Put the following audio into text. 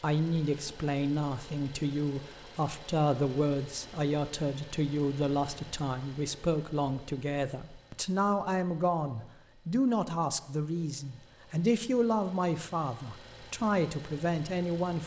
I need explain nothing to you after the words I uttered to you the last time we spoke long together. But now I am gone, do not ask the reason, and if you love my father, try to prevent any one